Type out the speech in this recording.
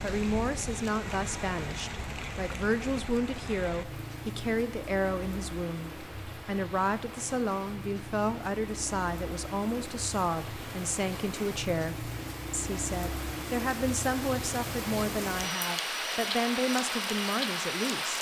But remorse is not thus banished. Like Virgil's wounded hero, he carried the arrow in his wound. And arrived at the salon, Villefort uttered a sigh that was almost a sob and sank into a chair. He said, "There have been some who have suffered more than I have, but then they must have been martyrs at least."